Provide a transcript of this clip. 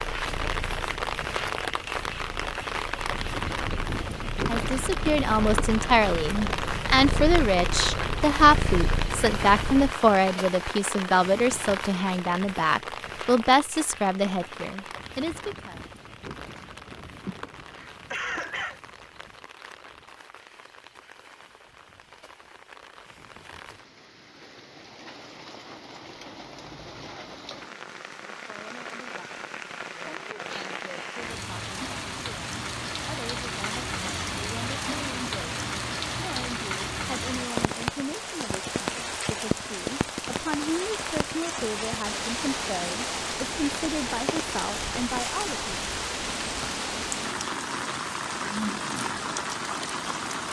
has disappeared almost entirely, and for the rich, the half-loop, slit back from the forehead with a piece of velvet or silk to hang down the back, will best describe the headgear. It is because favor has been conferred, is considered by herself and by all of you.